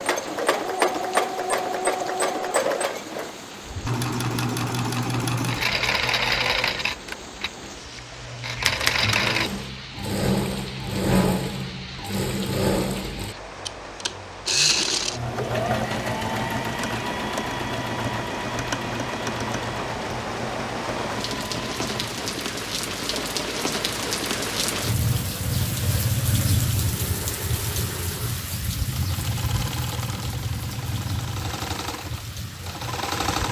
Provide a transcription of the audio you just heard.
(no speech)